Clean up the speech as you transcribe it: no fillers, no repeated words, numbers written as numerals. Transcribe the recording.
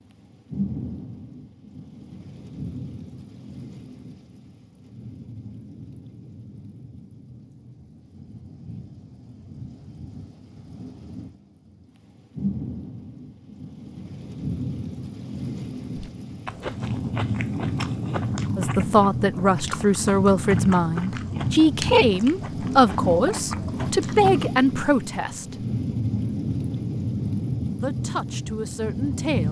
Was the thought that rushed through Sir Wilfrid's mind. She came, of course, to beg and protest. The touch to a certain tale